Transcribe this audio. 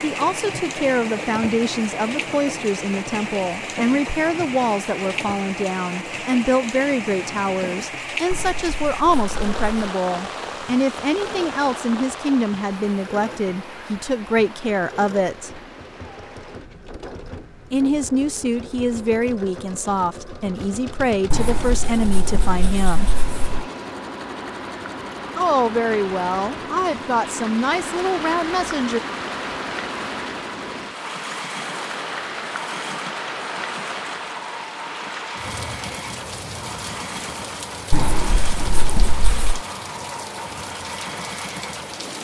He also took care of the foundations of the cloisters in the temple, and repaired the walls that were fallen down, and built very great towers, and such as were almost impregnable. And if anything else in his kingdom had been neglected, he took great care of it. In his new suit he is very weak and soft, an easy prey to the first enemy to find him. Oh, very well. I've got some nice little round messenger.